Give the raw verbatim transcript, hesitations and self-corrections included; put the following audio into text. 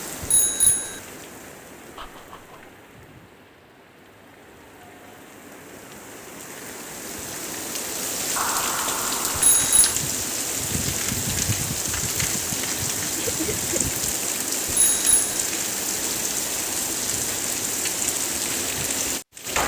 (no speech)